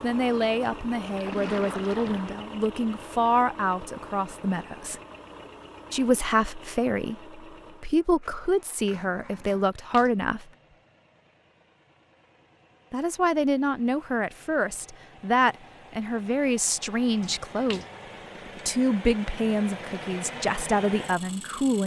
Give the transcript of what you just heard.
Then they lay up in the hay where there was a little window, looking far out across the meadows. She was half fairy. People could see her if they looked hard enough. That is why they did not know her at first, that and her very strange clothes. 2 big pans of cookies just out of the oven, cooling